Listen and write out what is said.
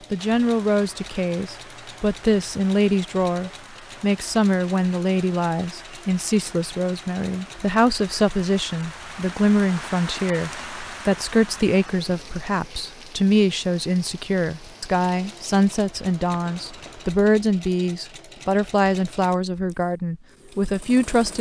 The general rose decays, but this in lady's drawer makes summer when the lady lies in ceaseless rosemary. The house of supposition, the glimmering frontier that skirts the acres of perhaps, to me shows insecure. Sky, sunsets and dawns, the birds and bees, butterflies and flowers of her garden, with a few trusted